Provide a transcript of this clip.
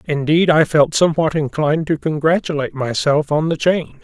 Indeed, I felt somewhat inclined to congratulate myself on the change.